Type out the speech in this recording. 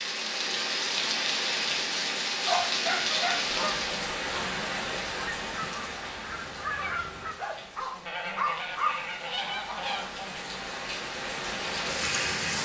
(no speech)